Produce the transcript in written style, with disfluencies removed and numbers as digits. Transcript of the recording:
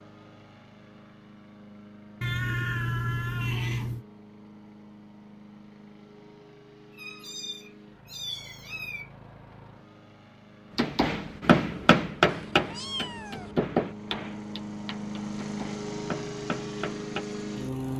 (no speech)